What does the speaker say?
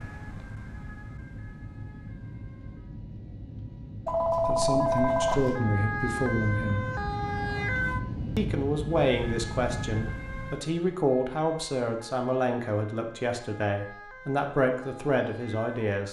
That something extraordinary had befallen him. Deacon was weighing this question, but he recalled how absurd Samolenko had looked yesterday, and that broke the thread of his ideas.